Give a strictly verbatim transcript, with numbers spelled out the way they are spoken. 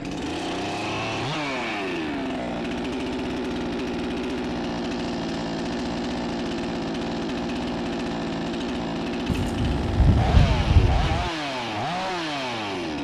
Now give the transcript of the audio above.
(no speech)